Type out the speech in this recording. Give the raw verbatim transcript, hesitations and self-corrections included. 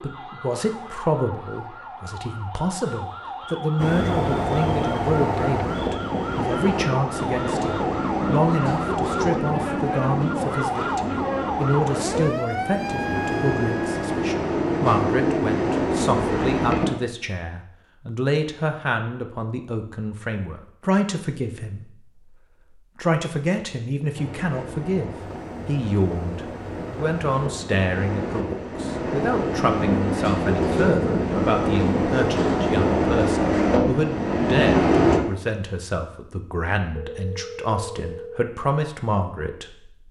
But was it probable, was it even possible, that the murderer would lingered in broad daylight, with every chance against him, long enough to strip off the garments of his victim, in order still more effectively to hoodwink suspicion? Margaret went softly up to this chair, and laid her hand upon the oaken framework. Try to forgive him. Try to forget him, even if you cannot forgive. He yawned, went on staring at the books, without troubling himself any further about the impertinent young person who had dared to present herself at the grand entrant. Austen had promised Margaret